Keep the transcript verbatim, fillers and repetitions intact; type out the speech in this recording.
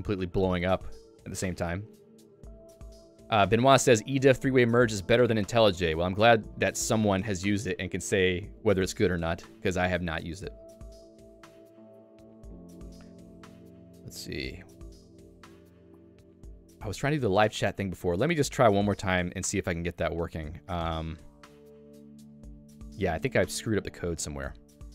completely blowing up at the same time. Uh, Benoit says, E D I F three-way merge is better than IntelliJ. Well, I'm glad that someone has used it and can say whether it's good or not, because I have not used it. Let's see. I was trying to do the live chat thing before. Let me just try one more time and see if I can get that working. Um, yeah, I think I've screwed up the code somewhere.